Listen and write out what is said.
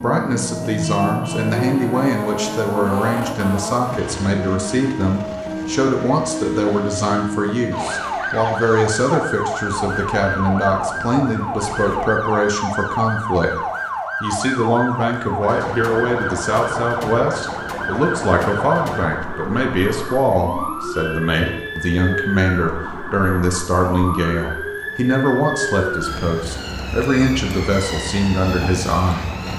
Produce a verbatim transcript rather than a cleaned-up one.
brightness of these arms and the handy way in which they were arranged in the sockets made to receive them showed at once that they were designed for use, while various other fixtures of the cabin and docks plainly bespoke preparation for conflict. You see the long bank of white here away to the south-southwest? It looks like a fog bank, but maybe a squall, said the mate of the young commander during this startling gale. He never once left his post. Every inch of the vessel seemed under his eye.